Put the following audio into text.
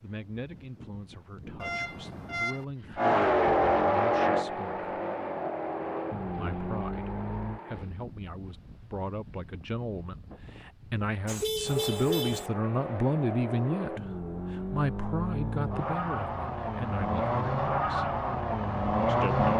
The magnetic influence of her touch was thrilling through when she spoke. My pride. Heaven help me, I was brought up like a gentlewoman, and I have sensibilities that are not blunted even yet. My pride got the better of me, and I let her pass. Still